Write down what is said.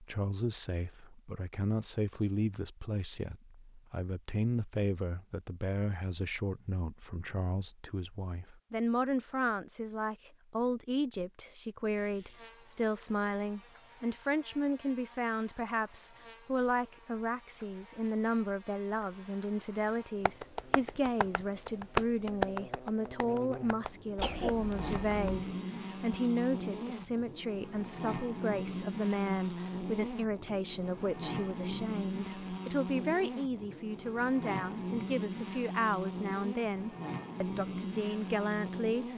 Charles is safe, but I cannot safely leave this place yet. I have obtained the favour that the bearer has a short note from Charles to his wife." "Then modern France is like old Egypt?" she queried, still smiling. "And Frenchmen can be found, perhaps, who are like Araxes in the number of their loves and infidelities." His gaze rested broodingly on the tall, muscular form of Gervase, and he noted the symmetry and supple grace of the man with an irritation of which he was ashamed. "It will be very easy for you to run down and give us a few hours now and then," said Dr. Dean gallantly,